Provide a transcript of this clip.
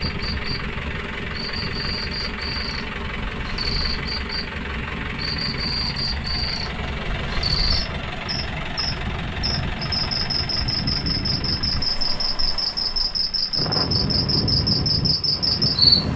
(no speech)